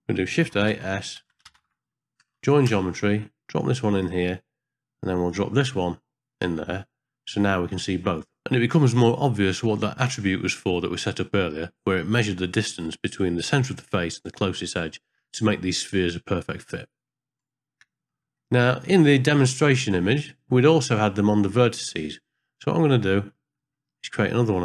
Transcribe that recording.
I'm going to do Shift-A-S, join geometry, drop this one in here, and then we'll drop this one in there. So now we can see both. And it becomes more obvious what that attribute was for that we set up earlier, where it measured the distance between the centre of the face and the closest edge to make these spheres a perfect fit. Now, in the demonstration image, we'd also had them on the vertices. So what I'm going to do is create another one